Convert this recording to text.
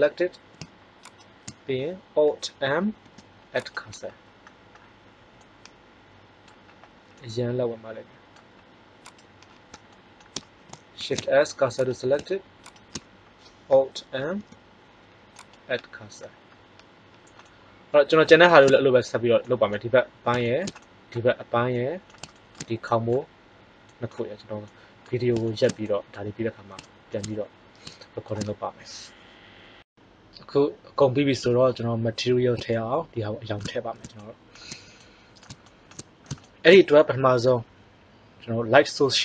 selected, B, Alt-M, add cursor. အရင်လောက်ဝင်ပါလိမ့်မယ် Shift S, cursor to selected, Alt-M, add cursor. အဲ့တော့ကျွန်တော်ကျန်တဲ့ဟာတွေလည်းအဲ့လိုပဲဆက်ပြီးတော့လုပ်ပါမယ်ဒီဘက်အပိုင်းရယ်ဒီဘက်အပိုင်းရယ်ဒီခေါင်းမိုးနှစ်ခုရယ်ကျွန်တော်ဗီဒီယိုကိုရက်ပြီးတော့ဒါတွေပြီးတဲ့အခါမှာပြန်ပြီးတော့ recording လုပ်ပါမယ်အခုအကုန်ပြီးပြီဆိုတော့ကျွန်တော် material ထည့်အောင်ဒီဟာကိုအရောင်ထည့်ပါမယ်ကျွန်တော်တို့အဲ့ဒီအတွက်ပထမဆုံးကျွန်တော် light source